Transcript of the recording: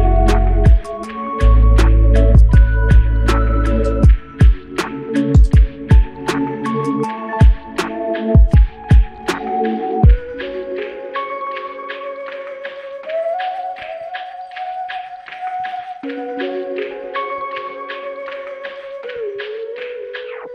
(no speech)